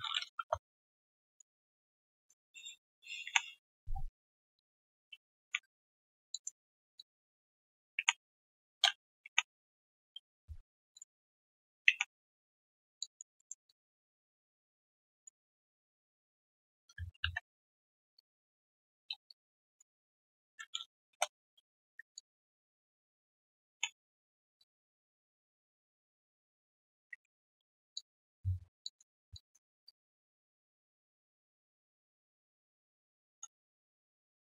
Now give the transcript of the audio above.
(no speech)